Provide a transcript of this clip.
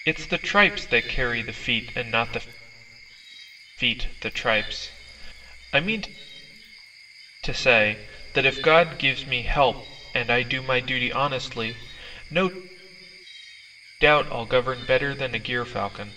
It's the tripes that carry the feet and not the feet the tripes. I mean to say that if God gives me help and I do my duty honestly, no doubt I'll govern better than a gyrfalcon.